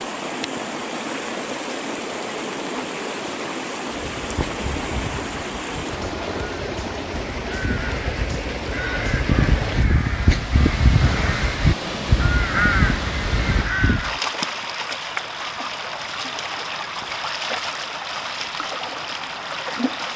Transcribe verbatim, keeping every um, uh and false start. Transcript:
(no speech)